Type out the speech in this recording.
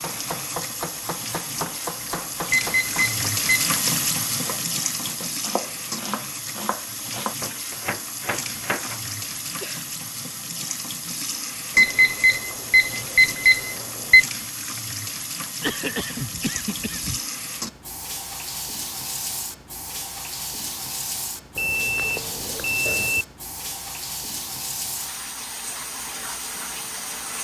(no speech)